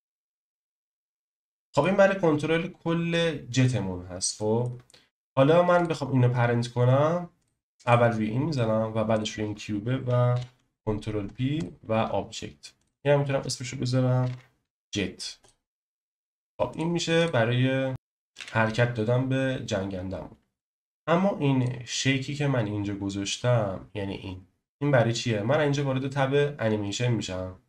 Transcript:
خب این برای کنترل کل جتمون هست. خب حالا من بخوام اینو پرنت کنم، اول روی این میزنم و بعدش روی این کیوبه و کنترل پی و آبجکت. این هم میتونم اسمشو بذارم جت. خب این میشه برای حرکت دادم به جنگندمون. اما این شیکی که من اینجا گذاشتم، یعنی این برای چیه؟ من اینجا وارد تب انیمیشن میشم